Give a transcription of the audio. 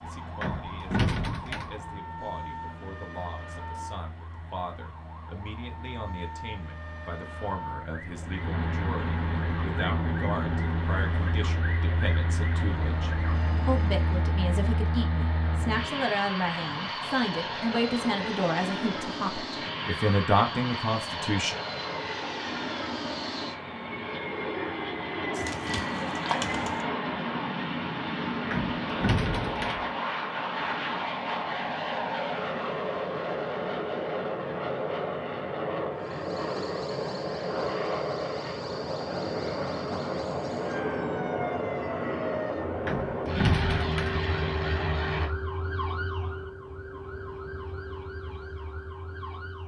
This equality is as complete as the equality before the laws of the Son with the Father, immediately on the attainment by the former of his legal majority, without regard to the prior condition of dependence and tutelage. Old Vic looked at me as if he could eat me, snatched the letter out of my hand, signed it, and waved his hand at the door as a hint to hop it. If in adopting the Constitution,